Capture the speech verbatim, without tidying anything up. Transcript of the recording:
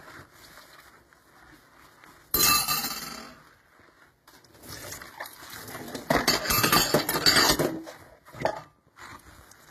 (no speech)